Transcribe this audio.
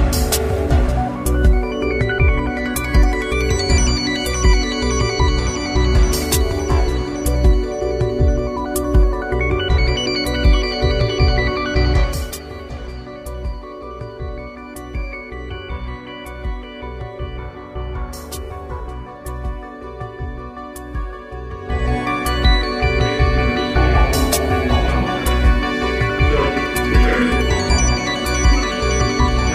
(no speech)